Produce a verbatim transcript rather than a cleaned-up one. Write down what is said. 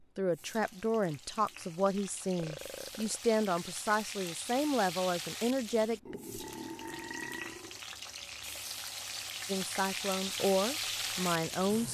through a trapdoor and talks of what he's seen. You stand on precisely the same level as an energetic cyclone or mine own